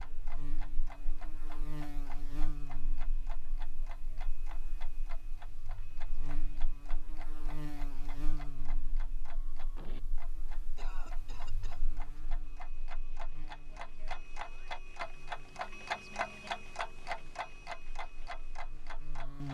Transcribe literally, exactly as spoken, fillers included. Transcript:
(no speech)